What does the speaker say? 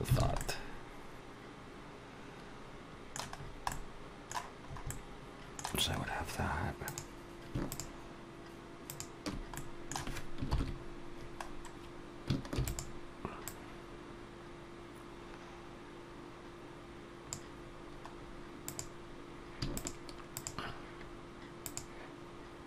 thought. So I would have that.